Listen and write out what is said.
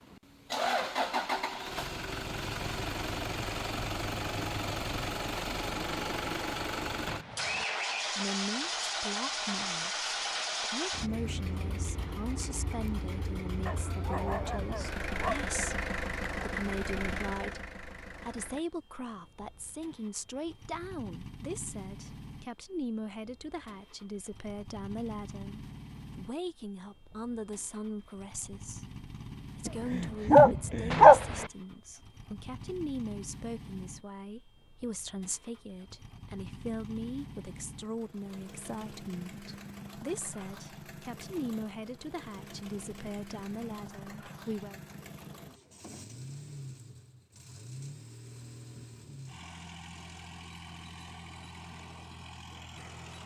Black man, quite motionless, hung suspended in the midst of the waters. Yes, the Canadian replied. A disabled craft that's sinking straight down. This said, Captain Nemo headed to the hatch and disappeared down the ladder, waking up under the sun caresses. It's going to relieve its daily existence. When Captain Nemo spoke in this way, he was transfigured, and he filled me with extraordinary excitement. This said, Captain Nemo headed to the hatch and disappeared down the ladder. We were...